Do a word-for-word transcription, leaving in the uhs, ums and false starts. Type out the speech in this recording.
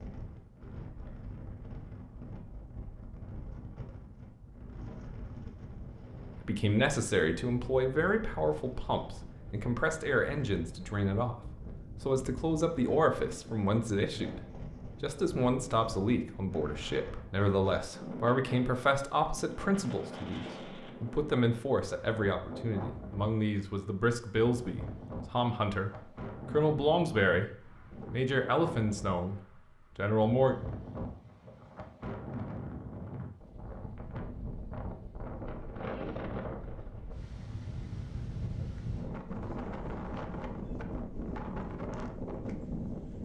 It became necessary to employ very powerful pumps and compressed air engines to drain it off, so as to close up the orifice from whence it issued, just as one stops a leak on board a ship. Nevertheless, Barbicane professed opposite principles to these, and put them in force at every opportunity. Among these was the brisk Bilsby, Tom Hunter, Colonel Blomsberry, Major Elphinstone, General Morgan.